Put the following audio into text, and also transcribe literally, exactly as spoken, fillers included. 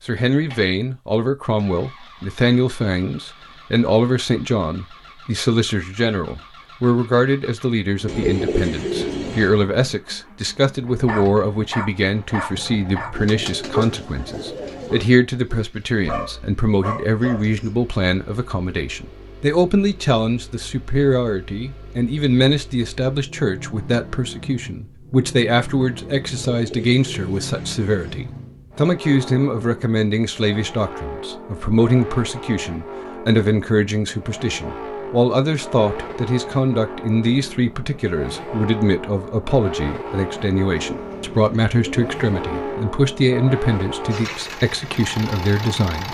Sir Henry Vane, Oliver Cromwell, Nathaniel Fangs, and Oliver Saint John, the Solicitor General, were regarded as the leaders of the Independents. The Earl of Essex, disgusted with a war of which he began to foresee the pernicious consequences, adhered to the Presbyterians and promoted every reasonable plan of accommodation. They openly challenged the superiority and even menaced the established church with that persecution, which they afterwards exercised against her with such severity. Some accused him of recommending slavish doctrines, of promoting persecution, and of encouraging superstition, while others thought that his conduct in these three particulars would admit of apology and extenuation, which brought matters to extremity and pushed the Independents to the ex execution of their design.